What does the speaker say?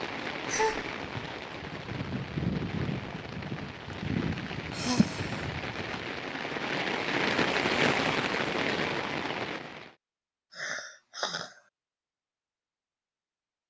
(no speech)